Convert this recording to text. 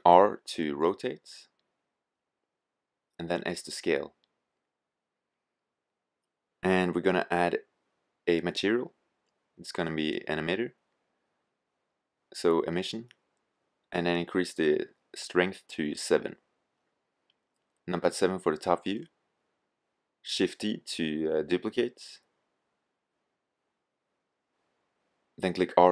R to rotate, and then S to scale. And we're going to add a material. It's going to be an emitter, so emission, and then increase the strength to 7. Numpad 7 for the top view. Shift D to duplicate. Then click R